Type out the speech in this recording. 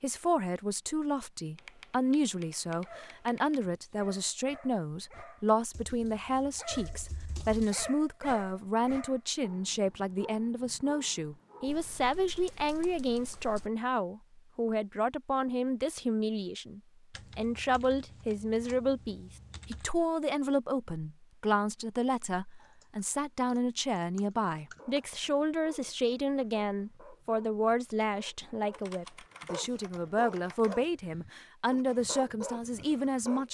His forehead was too lofty, unusually so, and under it there was a straight nose, lost between the hairless cheeks that in a smooth curve ran into a chin shaped like the end of a snowshoe. He was savagely angry against Torpenhow, who had brought upon him this humiliation, and troubled his miserable peace. He tore the envelope open, glanced at the letter, and sat down in a chair nearby. Dick's shoulders straightened again, for the words lashed like a whip. The shooting of a burglar forbade him, under the circumstances, even as much